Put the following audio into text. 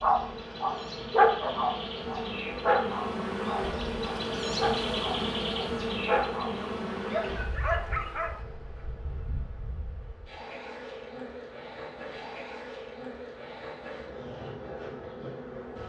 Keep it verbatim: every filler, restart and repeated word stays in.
(no speech)